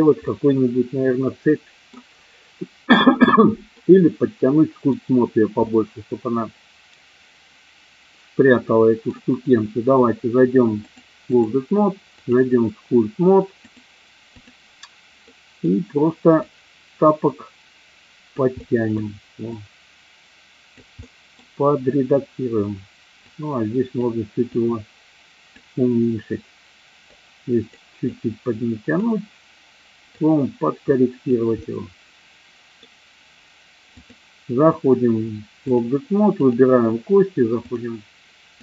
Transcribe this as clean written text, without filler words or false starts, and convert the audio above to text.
сделать какой-нибудь, наверное, цепь. Или подтянуть скульптмопию побольше, чтобы она спрятала эту штукенцию. Давайте зайдем в Object Mode, зайдем в Sculpt Mode и просто тапок подтянем. Подредактируем. Ну а здесь можно чуть его уменьшить. Здесь чуть-чуть поднатянуть. Словом, подкорректировать его. Заходим в Object Mode, выбираем кости, заходим